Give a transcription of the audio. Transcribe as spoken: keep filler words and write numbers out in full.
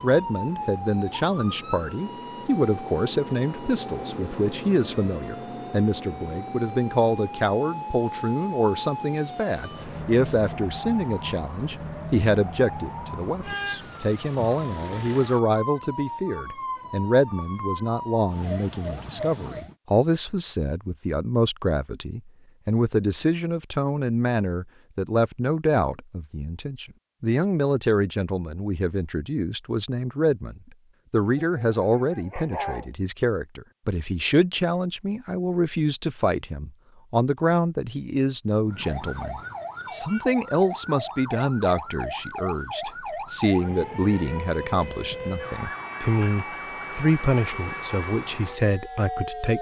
Redmond had been the challenged party, he would of course have named pistols, with which he is familiar, and Mister Blake would have been called a coward, poltroon, or something as bad if, after sending a challenge, he had objected to the weapons. Take him all in all, he was a rival to be feared, and Redmond was not long in making the discovery. All this was said with the utmost gravity, and with a decision of tone and manner that left no doubt of the intention. The young military gentleman we have introduced was named Redmond. The reader has already penetrated his character. But if he should challenge me, I will refuse to fight him, on the ground that he is no gentleman. Something else must be done, doctor, she urged, seeing that bleeding had accomplished nothing. To me, three punishments of which he said I could take